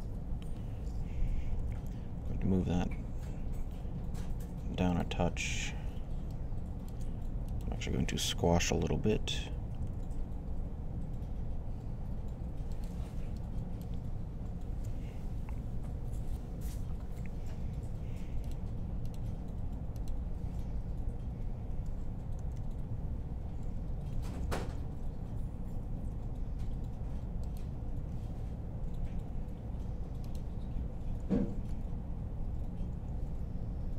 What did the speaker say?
I'm going to move that down a touch. I'm actually going to squash a little bit.